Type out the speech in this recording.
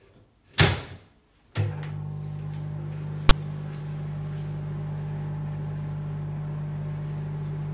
(no speech)